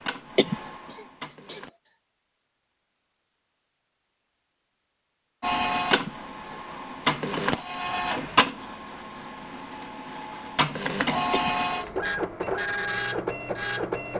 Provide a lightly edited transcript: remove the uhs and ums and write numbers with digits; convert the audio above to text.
(no speech)